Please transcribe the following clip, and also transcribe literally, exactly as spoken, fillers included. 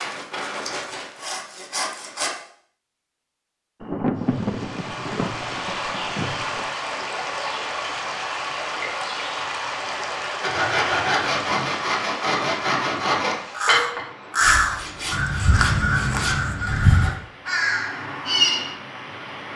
(no speech)